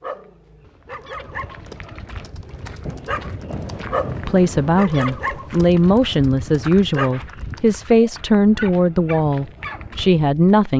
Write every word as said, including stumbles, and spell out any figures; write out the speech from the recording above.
place about him lay motionless as usual, his face turned toward the wall. She had nothing